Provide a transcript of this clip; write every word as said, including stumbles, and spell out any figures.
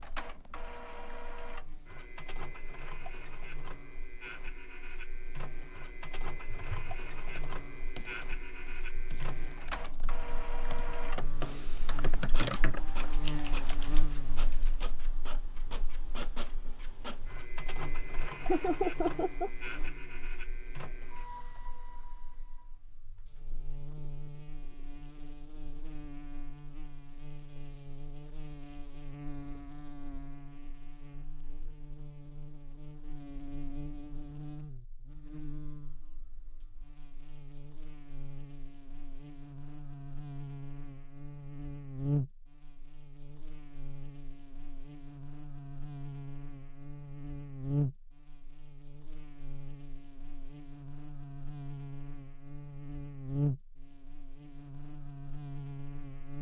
(no speech)